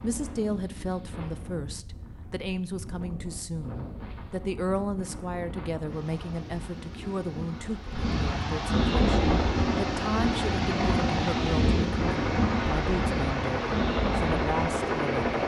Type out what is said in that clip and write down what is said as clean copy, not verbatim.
Mrs. Dale had felt from the first that Ames was coming too soon, that the Earl and the Squire together were making an effort to cure the wound too quickly after its infliction, that time should have been given to her girl to recover, by Boots being dirty, so at last they elected.